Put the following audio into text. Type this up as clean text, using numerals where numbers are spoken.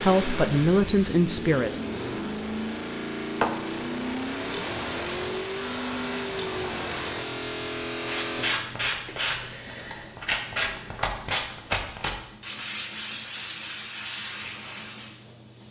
health but militant in spirit.